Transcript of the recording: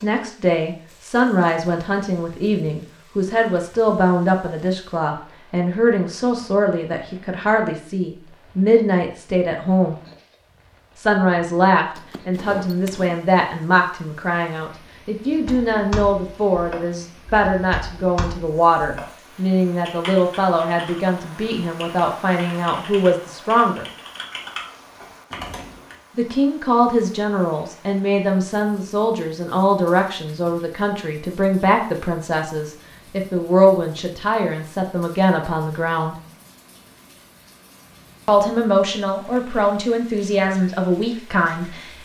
Next day, Sunrise went hunting with Evening, whose head was still bound up in a dishcloth, and hurting so sorely that he could hardly see. Midnight stayed at home. Sunrise laughed, and tugged him this way and that, and mocked him, crying out, "If you do not know the ford, it is better not to go into the water," meaning that the little fellow had begun to beat him without finding out who was the stronger. The king called his generals, and made them send soldiers in all directions over the country to bring back the princesses, if the whirlwind should tire and set them again upon the ground. Called him emotional or prone to enthusiasms of a weak kind,